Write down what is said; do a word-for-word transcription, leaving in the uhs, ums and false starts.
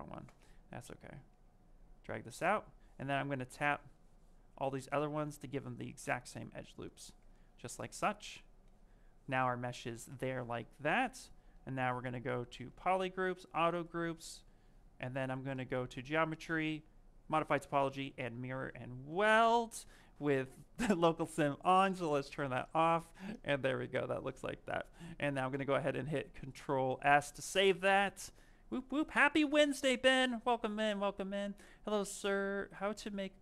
one. That's okay. Drag this out, and then I'm going to tap all these other ones to give them the exact same edge loops, just like such. Now our mesh is there like that, and now we're going to go to poly groups, auto groups, and then I'm going to go to geometry, modify topology, and mirror and weld with the local sim on. So let's turn that off, and there we go. That looks like that. And now I'm going to go ahead and hit Control S to save that. Whoop whoop. Happy Wednesday, Ben. Welcome in, welcome in. Hello, sir. How to make